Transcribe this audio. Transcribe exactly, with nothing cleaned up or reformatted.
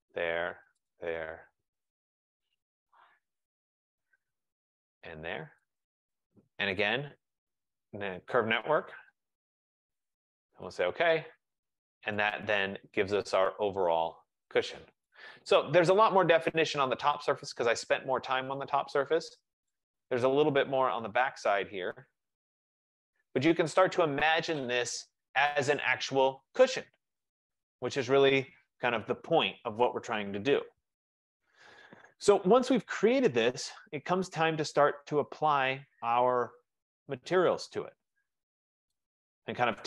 there, there, and there. And again, in the curve network, we'll say okay. And that then gives us our overall cushion. So there's a lot more definition on the top surface because I spent more time on the top surface. There's a little bit more on the back side here. But you can start to imagine this as an actual cushion, which is really kind of the point of what we're trying to do. So once we've created this, it comes time to start to apply our materials to it and kind of